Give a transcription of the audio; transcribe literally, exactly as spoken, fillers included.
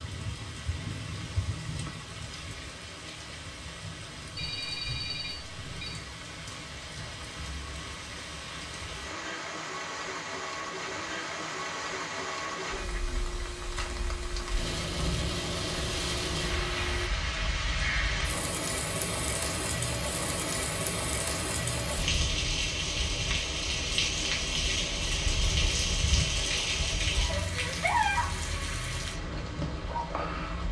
(no speech)